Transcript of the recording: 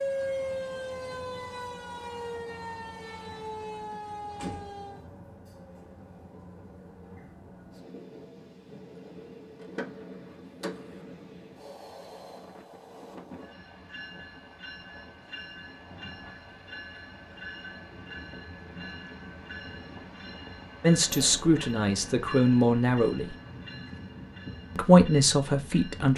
Meant to scrutinize the crone more narrowly. The whiteness of her feet under